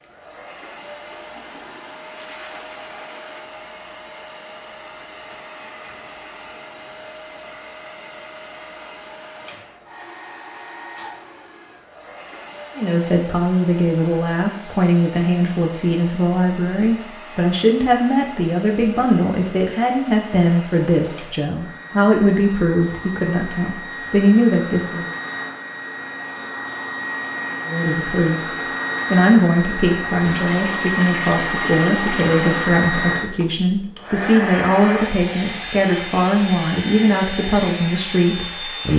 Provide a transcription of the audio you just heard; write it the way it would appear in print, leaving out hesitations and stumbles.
I know, said Polly with a gay little laugh, pointing with a handful of seed into the library, but I shouldn't have met the other big bundle if it hadn't have been for this, Joe. How it would be proved, he could not tell, but he knew that this would. Ready the proofs. Then I'm going to peek, cried Joel, streaking across the floor to carry his threat into execution. The seed lay all over the pavement, scattered far and wide, even out to the puddles in the street.